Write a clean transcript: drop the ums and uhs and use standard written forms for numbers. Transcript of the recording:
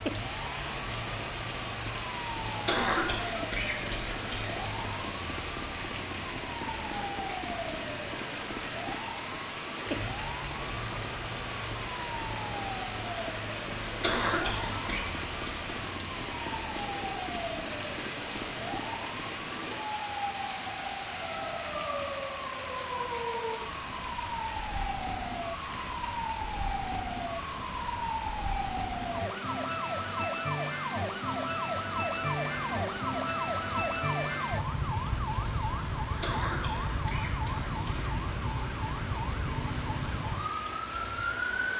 (no speech)